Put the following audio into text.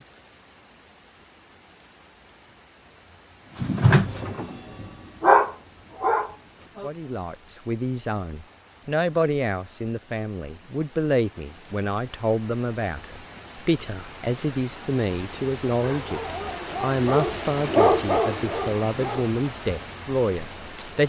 Body lights with his own. Nobody else in the family would believe me when I told them about it. Bitter as it is for me to acknowledge it, I am thus far guilty of this beloved woman's death. Lawyer. That